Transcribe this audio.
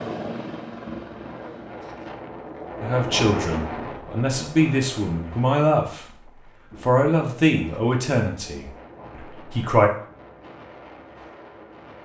I have children, unless it be this woman whom I love. For I love thee, O Eternity!" he cried.